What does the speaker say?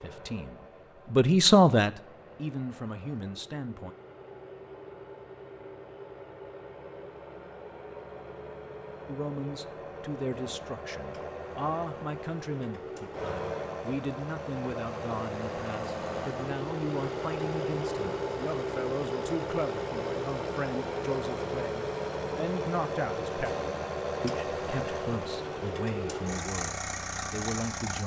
15. But he saw that, even from a human standpoint, Romans to their destruction. "Ah, my countrymen," he cried, "we did nothing without God in the past, but now you are fighting against him. The other fellows were too clever for my young friend Joseph Clay. Then he knocked out his parrot." Which kept close, away from the world. They were like the